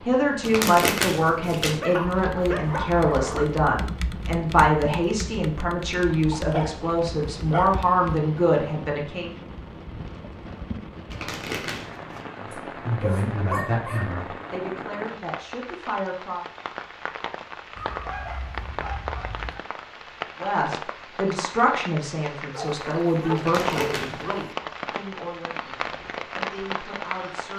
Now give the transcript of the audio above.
Hitherto, much of the work had been ignorantly and carelessly done, and by the hasty and premature use of explosives, more harm than good had been occasioned. Going about that camera. They declared that should the fire cross west, the destruction of San Francisco would be virtually complete.